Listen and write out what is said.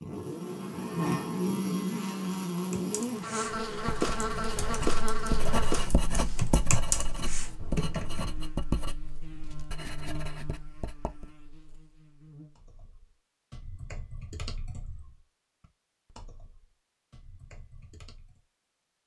(no speech)